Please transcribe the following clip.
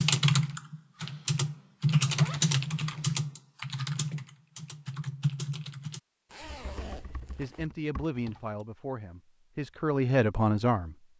his empty oblivion file before him, his curly head upon his arm.